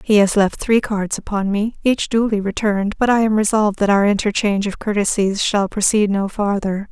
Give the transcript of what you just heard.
He has left 3 cards upon me, each duly returned, but I am resolved that our interchange of courtesies shall proceed no farther.